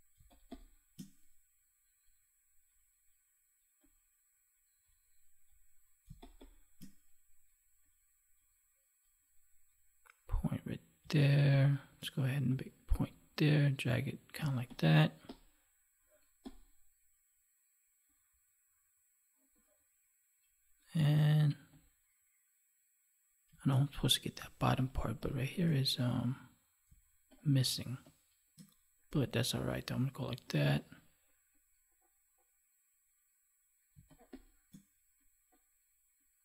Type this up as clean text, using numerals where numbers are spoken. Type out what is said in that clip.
Point right there. Let's go ahead and make a point there, drag it kind of like that. And I know I'm supposed to get that bottom part, but right here is missing. But that's all right. I'm gonna go like that.